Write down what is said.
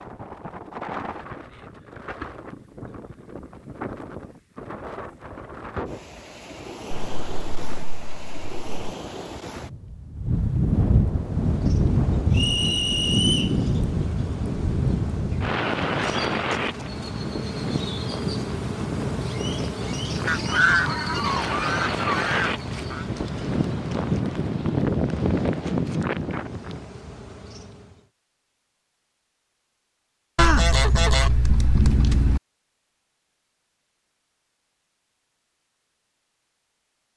(no speech)